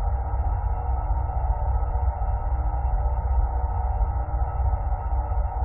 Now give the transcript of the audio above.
(no speech)